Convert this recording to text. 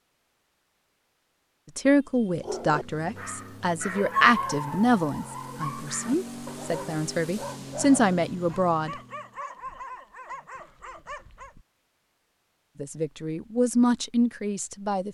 Satirical wit, Dr. X, as of your active benevolence, I perceive, said Clarence Hervey, since I met you abroad. This victory was much increased by the